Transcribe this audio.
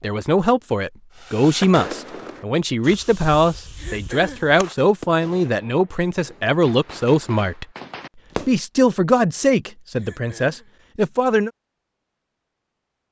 There was no help for it. Go she must. And when she reached the palace, they dressed her out so finely that no princess ever looked so smart. "Be still, for God's sake," said the princess. "If father